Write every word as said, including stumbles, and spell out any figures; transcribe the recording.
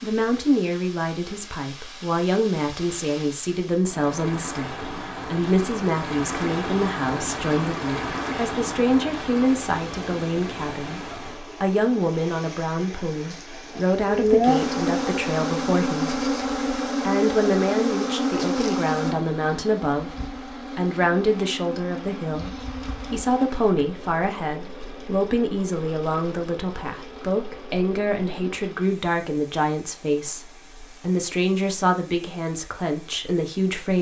The mountaineer relighted his pipe, while young Matt and Sammy seated themselves on the stoop, and Missus Matthews, coming from the house, joined the group. As the stranger came in sight of the Lane cabin, a young woman on a brown pony rode out of the gate and up the trail before him, and when the man reached the open ground on the mountain above and rounded the shoulder of the hill, he saw the pony, far ahead, loping easily along the little path. Both anger and hatred grew dark in the giant's face, and the stranger saw the big hands clench and the huge frame